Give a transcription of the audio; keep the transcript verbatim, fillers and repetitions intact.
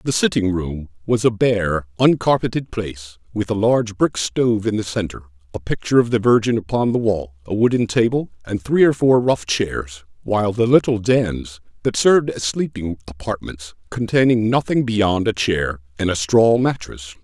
The sitting room was a bare, uncarpeted place, with a large brick stove in the center, a picture of the Virgin upon the wall, a wooden table, and three or four rough chairs, while the little dens that served as sleeping apartments, containing nothing beyond a chair and a straw mattress,